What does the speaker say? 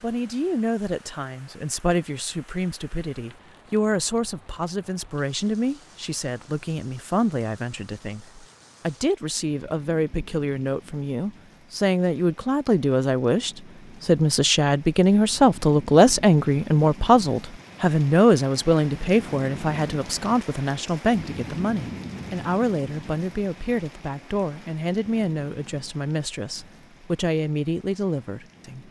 Bunny, do you know that at times, in spite of your supreme stupidity, you are a source of positive inspiration to me? She said, looking at me fondly, I ventured to think. I did receive a very peculiar note from you, saying that you would gladly do as I wished, said Mrs. Shadd, beginning herself to look less angry and more puzzled. Heaven knows I was willing to pay for it if I had to abscond with the National Bank to get the money. An hour later, Bunderby appeared at the back door and handed me a note addressed to my mistress, which I immediately delivered.